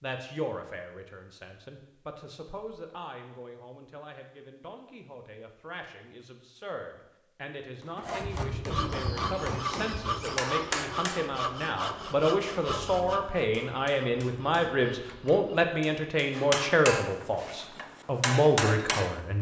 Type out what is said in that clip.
"That's your affair," returned Samson; "but to suppose that I am going home until I have given Don Quixote a thrashing is absurd, and it is not any wish that he may recover his senses that will make me hunt him out now, but a wish for the sore pain I am in with my ribs won't let me entertain more charitable thoughts." Of mulberry color and